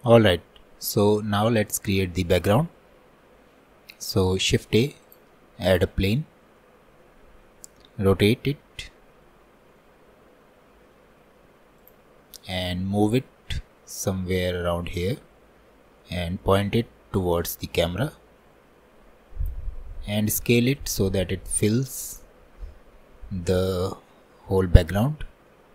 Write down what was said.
Alright, so now let's create the background. So Shift A, add a plane, rotate it and move it somewhere around here and point it towards the camera and scale it so that it fills the whole background.